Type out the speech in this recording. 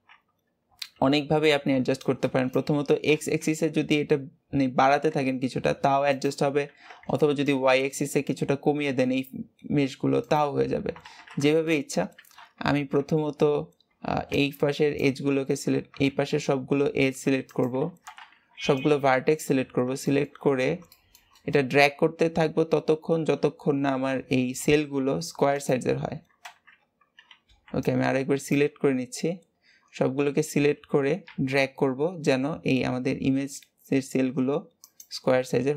অনেকভাবে আপনি অ্যাডজাস্ট করতে পারেন। প্রথমত এক্স এক্সিসে যদি এটা বাড়াতে থাকেন কিছুটা তাও অ্যাডজাস্ট হবে, অথবা যদি ওয়াই এক্সিসে কিছুটা কমিয়ে দেন এই মেশগুলো তাও হয়ে যাবে, যেভাবে ইচ্ছা। আমি প্রথমত এই পাশের এজগুলোকে এই পাশের সবগুলো এজ সিলেক্ট করব, সবগুলো ভার্টেক্স সিলেক্ট করব। সিলেক্ট করে এটা ড্র্যাগ করতে থাকবো যতক্ষণ না আমার এই সেলগুলো স্কোয়ার সাইজের হয়। ওকে, আমি আরেকবার সিলেক্ট করে নিচ্ছি, সবগুলোকে সিলেক্ট করে ড্র্যাগ করব যেন এই আমাদের ইমেজের সেলগুলো স্কোয়ার সাইজের